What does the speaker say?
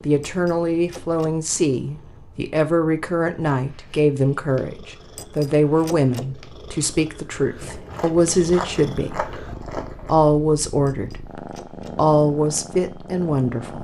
The eternally flowing sea, the ever-recurrent night gave them courage, though they were women, to speak the truth. All was as it should be. All was ordered. All was fit and wonderful.